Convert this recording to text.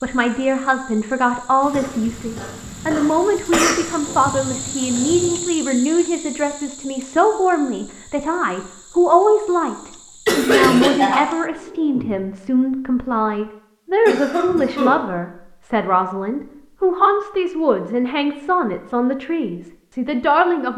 But my dear husband forgot all this usage, and the moment we had become fatherless, he immediately renewed his addresses to me so warmly that I, who always liked, and now more than ever esteemed him, soon complied. "There is a foolish lover," said Rosalind, "who haunts these woods and hangs sonnets on the trees. See, the darling of